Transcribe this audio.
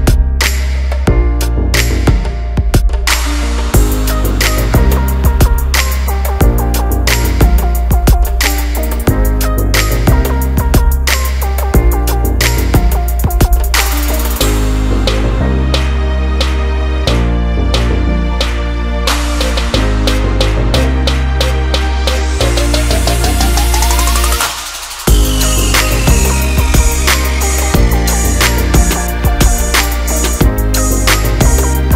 (no speech)